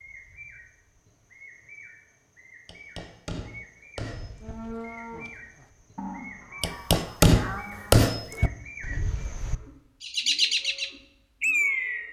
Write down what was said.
(no speech)